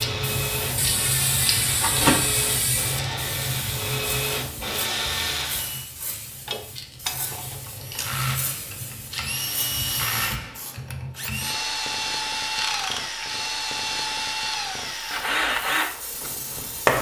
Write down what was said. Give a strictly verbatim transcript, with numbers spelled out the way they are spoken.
(no speech)